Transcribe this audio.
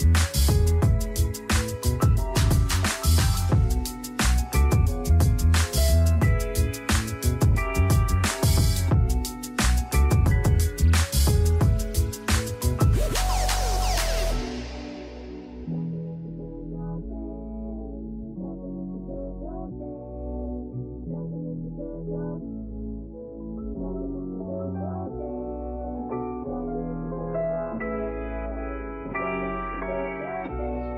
(no speech)